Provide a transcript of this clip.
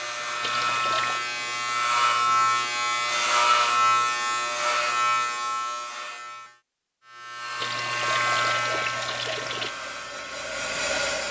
(no speech)